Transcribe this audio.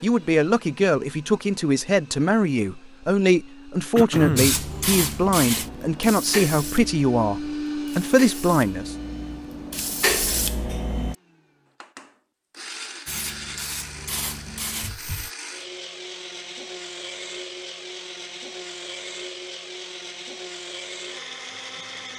You would be a lucky girl if he took into his head to marry you. Only, unfortunately, he is blind and cannot see how pretty you are. And for this blindness,